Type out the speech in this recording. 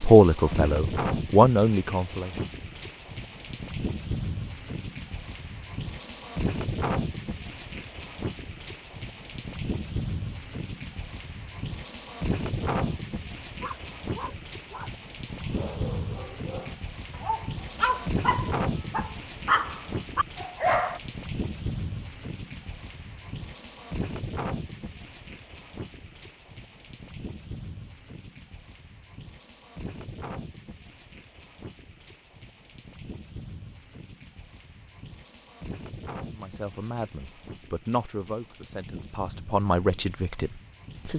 Poor little fellow, one only consolation. Myself a madman, but not revoke the sentence passed upon my wretched victim.